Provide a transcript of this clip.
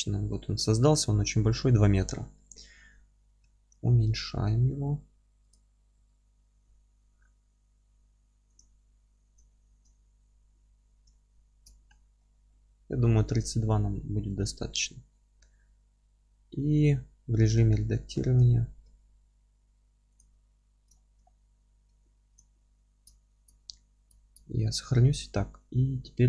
Вот он создался, он очень большой, 2 метра. Уменьшаем его. Я думаю, 32 нам будет достаточно. И в режиме редактирования я сохранюсь. Так, и теперь